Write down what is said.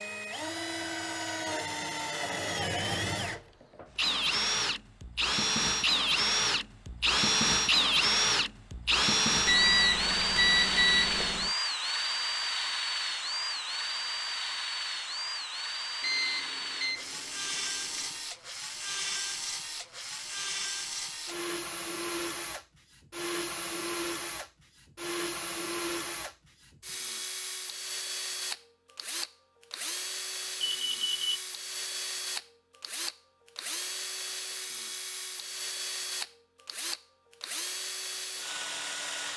(no speech)